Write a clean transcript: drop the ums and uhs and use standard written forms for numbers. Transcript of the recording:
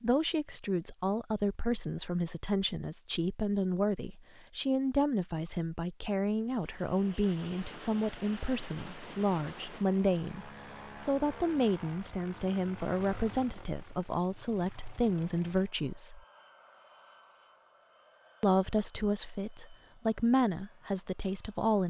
Though she extrudes all other persons from his attention as cheap and unworthy, she indemnifies him by carrying out her own being into somewhat impersonal, large, mundane, so that the maiden stands to him for a representative of all select things and virtues. Loved as to us fit, like manna has the taste of all